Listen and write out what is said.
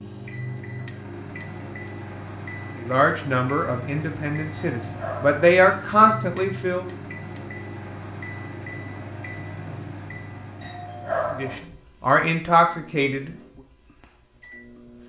Large number of independent citizens, but they are constantly filled condition are intoxicated